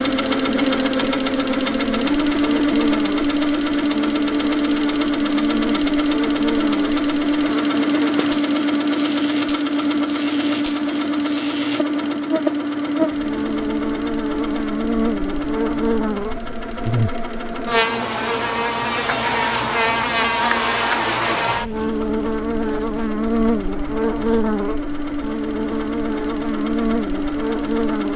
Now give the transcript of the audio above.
(no speech)